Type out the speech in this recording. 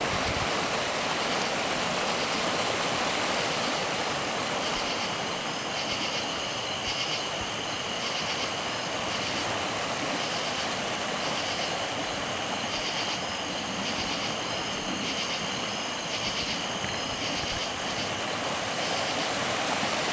(no speech)